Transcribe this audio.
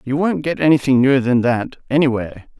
You won't get anything newer than that anywhere.